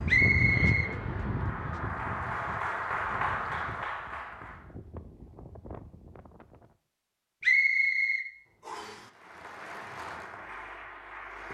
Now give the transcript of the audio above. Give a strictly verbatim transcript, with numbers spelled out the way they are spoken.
(no speech)